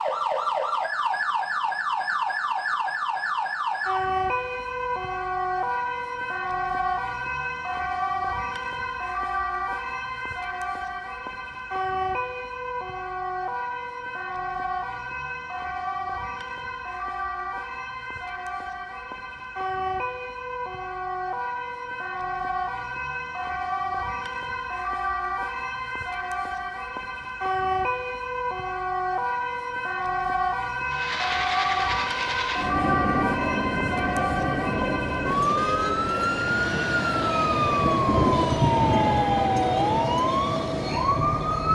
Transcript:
(no speech)